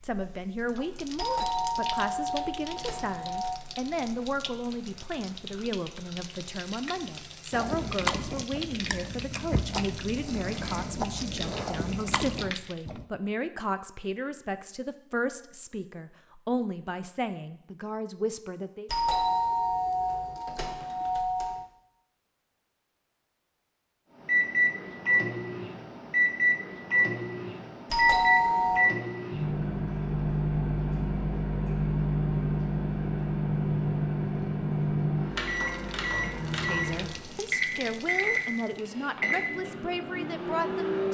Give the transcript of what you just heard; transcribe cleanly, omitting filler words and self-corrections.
Some have been here a week and more, but classes won't begin until Saturday, and then the work will only be planned for the real opening of the term on Monday. Several girls were waiting here for the coach, and they greeted Mary Cox when she jumped down vociferously. But Mary Cox paid her respects to the first speaker only by saying, "The guards whisper that they..." Against their will, and that it was not reckless bravery that brought them